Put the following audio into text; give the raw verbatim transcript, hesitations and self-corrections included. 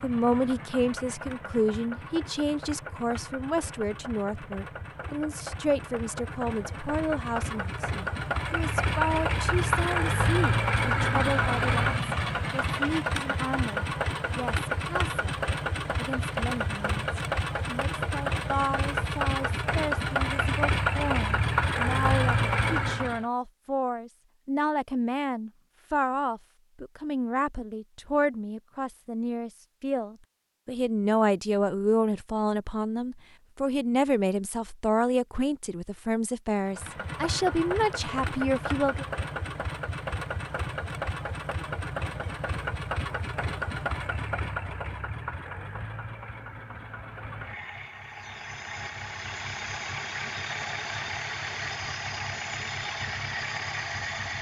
The moment he came to this conclusion, he changed his course from westward to northward, and went straight for Mister Coleman's poor little house in Hudson. He was far too sound asleep, and troubled by the lights. For sleep is an armor, yes, a castle, against many hands. It makes thy father's sighs thirsty invisible form, now like a creature on all fours, now like a man, far off, but coming rapidly toward me across the nearest field. But he had no idea what ruin had fallen upon them, for he had never made himself thoroughly acquainted with the firm's affairs. I shall be much happier if you will get...